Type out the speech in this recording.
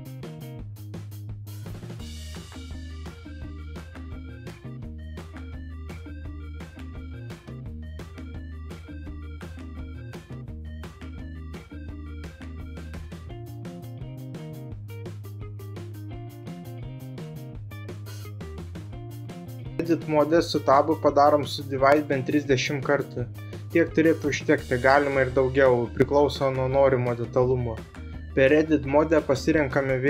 Edit mode su tabu padarom su divide bent 30 kartų. Tiek turėtų užtekti, galima ir daugiau, priklauso nuo norimo detalumo. Per edit modę pasirenkame